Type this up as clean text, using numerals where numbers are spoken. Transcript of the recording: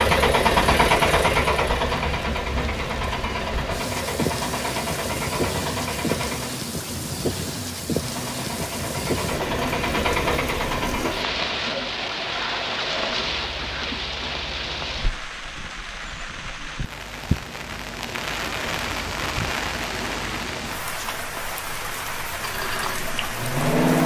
(no speech)